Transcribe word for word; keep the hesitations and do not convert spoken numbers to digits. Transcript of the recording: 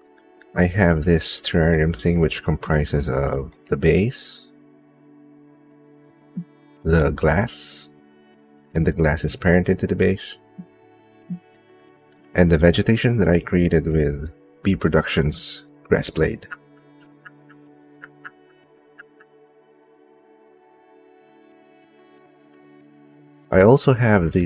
I have this terrarium thing which comprises of the base, the glass, and the glass is parented to the base, and the vegetation that I created with Bee Productions Grass Blade. I also have the